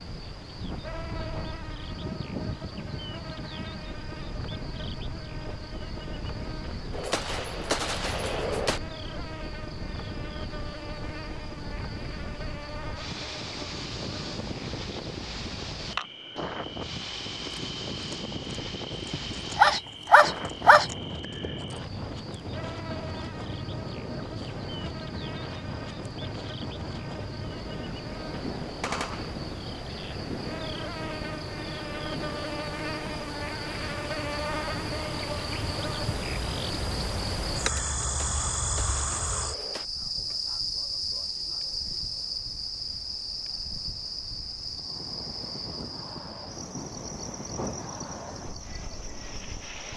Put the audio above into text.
(no speech)